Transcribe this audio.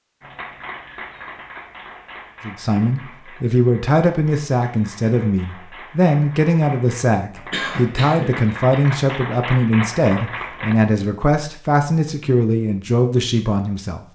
said Simon. If he were tied up in the sack instead of me. Then, getting out of the sack, he tied the confiding shepherd up in it instead, and at his request fastened it securely and drove the sheep on himself.